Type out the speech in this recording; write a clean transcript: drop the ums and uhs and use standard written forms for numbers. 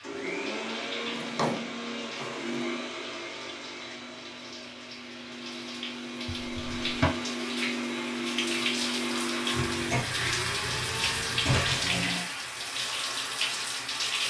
(no speech)